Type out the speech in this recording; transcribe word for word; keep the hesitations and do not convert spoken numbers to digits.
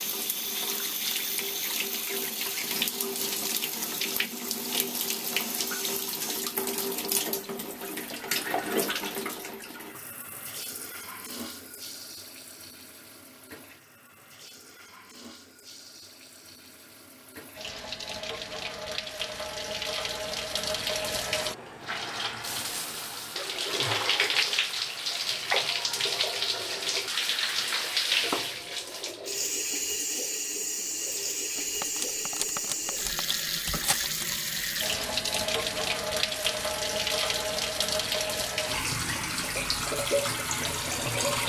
(no speech)